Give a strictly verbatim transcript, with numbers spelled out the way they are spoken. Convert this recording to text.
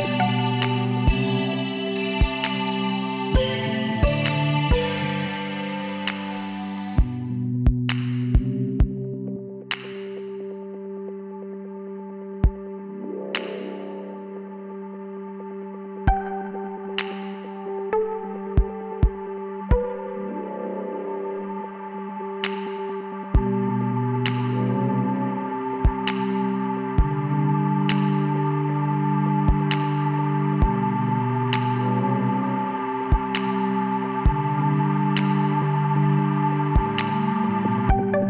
(no speech)